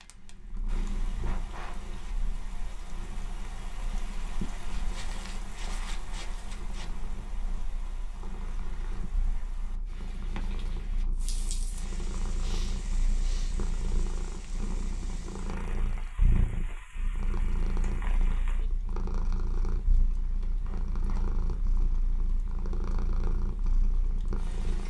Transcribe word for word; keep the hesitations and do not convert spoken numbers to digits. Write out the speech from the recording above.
(no speech)